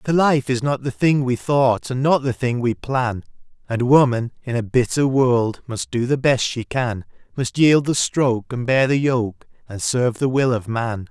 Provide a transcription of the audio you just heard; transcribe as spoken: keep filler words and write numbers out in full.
The life is not the thing we thought and not the thing we plan, and woman in a bitter world must do the best she can, must yield the stroke and bear the yoke and serve the will of man.